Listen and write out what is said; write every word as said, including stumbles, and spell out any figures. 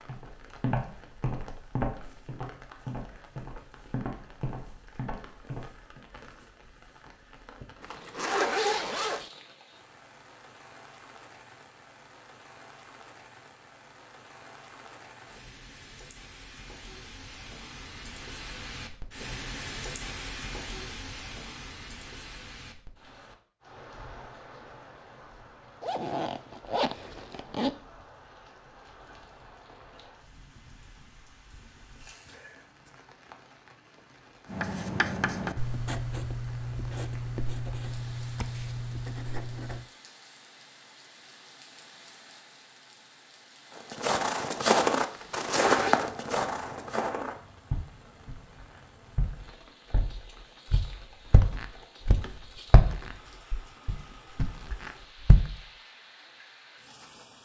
(no speech)